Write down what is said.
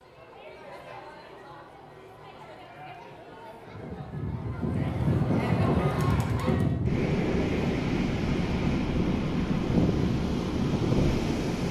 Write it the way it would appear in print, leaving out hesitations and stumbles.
(no speech)